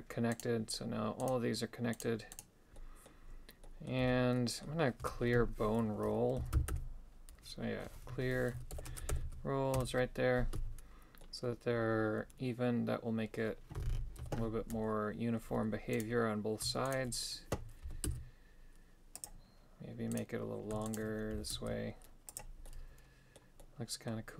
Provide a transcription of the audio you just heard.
connected. So now all of these are connected. And I'm going to clear bone roll. So yeah, clear roll is right there. So that they're even, that will make it a little bit more uniform behavior on both sides. Maybe make it a little longer this way. Looks kind of